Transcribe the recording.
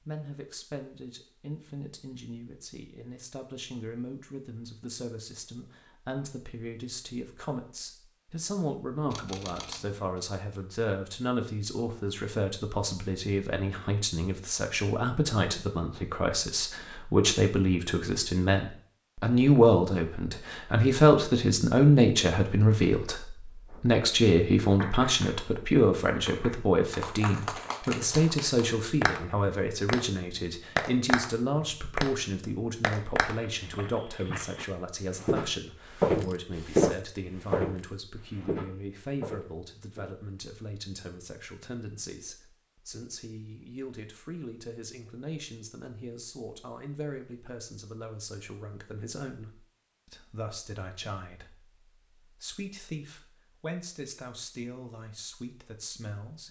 Men have expended infinite ingenuity in establishing the remote rhythms of the solar system and the periodicity of comets. It is somewhat remarkable that, so far as I have observed, none of these authors refer to the possibility of any heightening of the sexual appetite at the monthly crisis, which they believe to exist in men. A new world opened, and he felt that his own nature had been revealed. Next year he formed a passionate but pure friendship with a boy of 15. But the state of social feeling, however it originated, induced a large proportion of the ordinary population to adopt homosexuality as a fashion, or it may be said the environment was peculiarly favourable to the development of latent homosexual tendencies. Since he yielded freely to his inclinations, the men he has sought are invariably persons of a lower social rank than his own. Thus did I chide. Sweet thief, whence didst thou steal thy sweet that smells?